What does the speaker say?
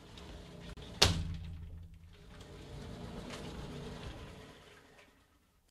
(no speech)